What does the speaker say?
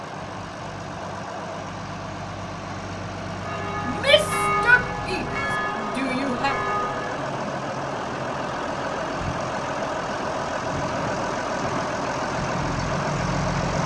Mr. East, do you have...